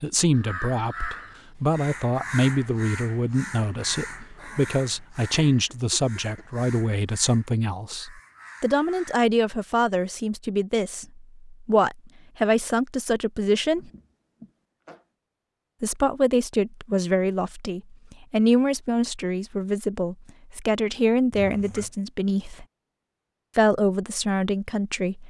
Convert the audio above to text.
It seemed abrupt, but I thought maybe the reader wouldn't notice it, because I changed the subject right away to something else. The dominant idea of her father seems to be this. What? Have I sunk to such a position? The spot where they stood was very lofty, and numerous monasteries were visible, scattered here and there in the distance beneath. Fell over the surrounding country,